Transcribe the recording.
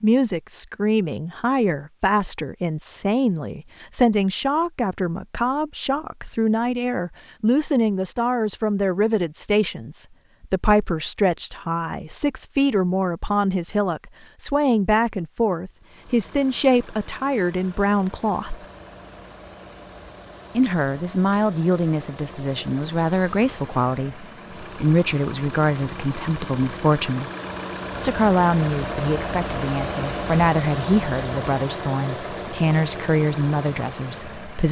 music screaming higher, faster, insanely, sending shock after macabre shock through night air, loosening the stars from their riveted stations. The piper stretched high, 6 feet or more upon his hillock, swaying back and forth, his thin shape attired in brown cloth. In her, this mild yieldingness of disposition was rather a graceful quality. In Richard it was regarded as a contemptible misfortune. Mr. Carlyle mused, but he expected the answer, for neither had he heard of the brothers Thorn, tanners, curriers, and leather dressers,